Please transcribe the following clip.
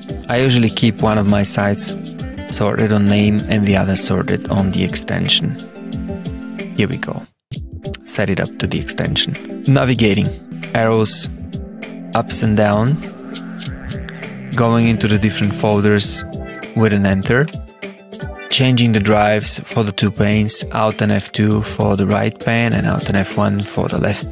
I usually keep one of my sites sorted on name and the other sorted on the extension. Here we go. Set it up to the extension. Navigating. Arrows ups and down. Going into the different folders with an enter. Changing the drives for the two panes, Alt and F2 for the right pane and Alt and F1 for the left